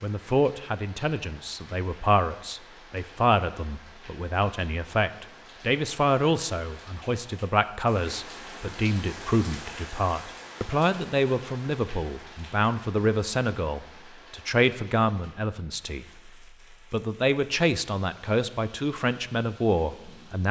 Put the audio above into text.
When the fort had intelligence that they were pirates, they fired at them, but without any effect. Davis fired also, and hoisted the black colours, but deemed it prudent to depart. Replied that they were from Liverpool, and bound for the river Senegal, to trade for gum and elephant's teeth, but that they were chased on that coast by 2 French men of war, and